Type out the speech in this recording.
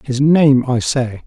His name, I say.